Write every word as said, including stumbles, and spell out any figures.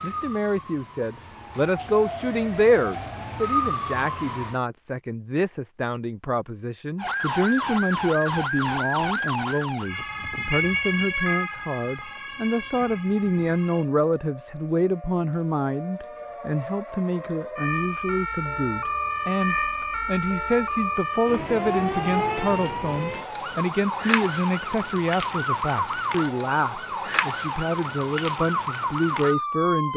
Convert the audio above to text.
Mister Merrithew said, "Let us go shooting bears." But even Jackie did not second this astounding proposition. The journey to Montreal had been long and lonely. Parting from her parents hard, and the thought of meeting the unknown relatives had weighed upon her mind and helped to make her unusually subdued. And and he says he's the fullest evidence against Tartlestone, and against me as an accessory after the fact. She laughed as she patted the little bunch of blue-gray fur and